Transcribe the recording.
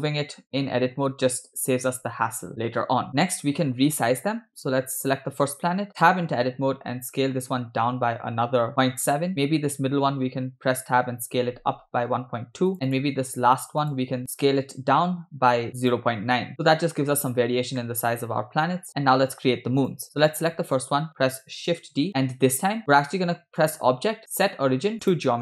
Moving it in edit mode just saves us the hassle later on. Next, we can resize them. So let's select the first planet, tab into edit mode and scale this one down by another 0.7. Maybe this middle one we can press tab and scale it up by 1.2, and maybe this last one we can scale it down by 0.9. So that just gives us some variation in the size of our planets. And now let's create the moons. So let's select the first one, press Shift D, and this time we're actually going to press Object, Set Origin to Geometry.